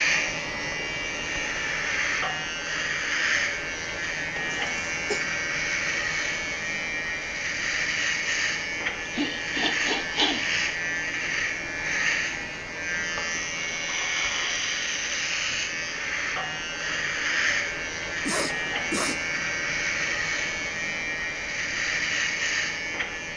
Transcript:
(no speech)